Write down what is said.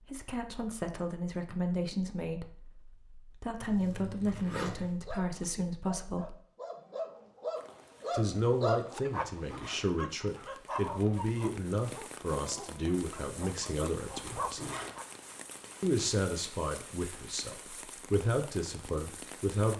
His cat once settled and his recommendations made, D'Artagnan thought of letting him return to Paris as soon as possible. It is no light thing to make a short trip. It will be enough for us to do without mixing other tours. He was satisfied with himself, without discipline, without